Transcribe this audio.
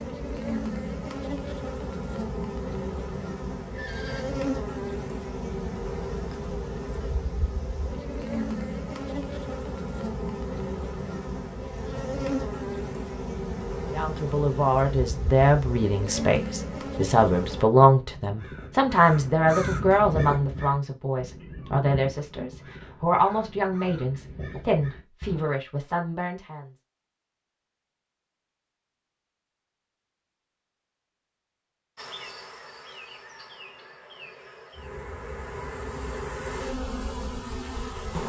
The outer boulevard is their breathing space. The suburbs belong to them. Sometimes there are little girls among the throngs of boys. Are they their sisters? Who are almost young maidens, thin, feverish, with sunburnt hands.